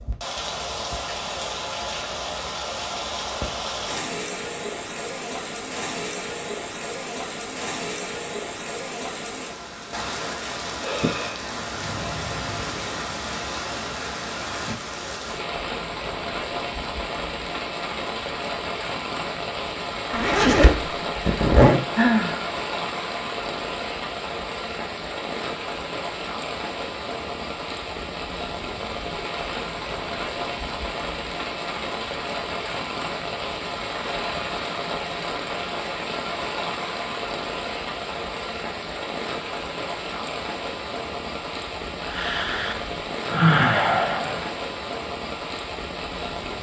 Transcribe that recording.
(no speech)